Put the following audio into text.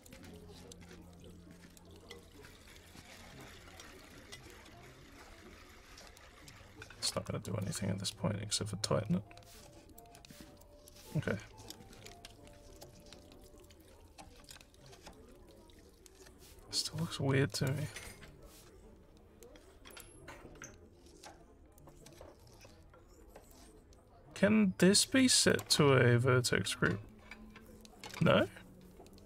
It's not going to do anything at this point except for tighten it. Okay. Still looks weird to me. Can this be set to a vertex group? No?